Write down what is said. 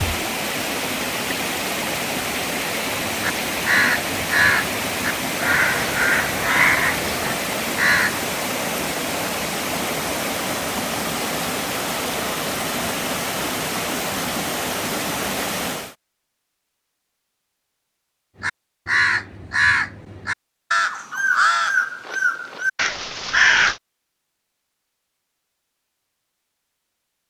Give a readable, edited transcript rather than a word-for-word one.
(no speech)